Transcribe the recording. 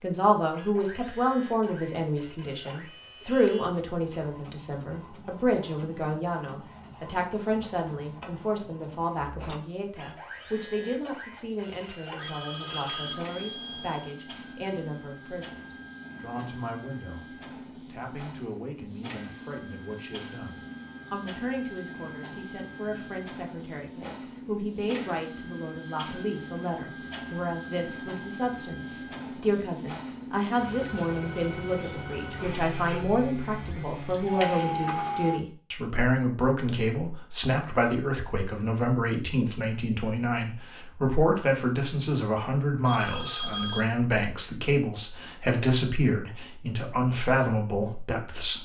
Gonzalvo, who was kept well informed of his enemy's condition, threw, on the 27th of December, a bridge over the Garigliano, attacked the French suddenly, and forced them to fall back upon Gaeta, which they did not succeed in entering until they had lost artillery, baggage, and a number of prisoners. Drawn to my window, tapping to awaken me and frightened at what she had done. On returning to his quarters, he sent for a French secretary of his, whom he bade write to the Lord of La Police a letter, whereof this was the substance. Dear cousin, I have this morning been to look at the breach, which I find more than practicable for whoever would do this duty. Repairing a broken cable snapped by the earthquake of November 18th, 1929, report that for distances of 100 miles on the Grand Banks, the cables have disappeared into unfathomable depths.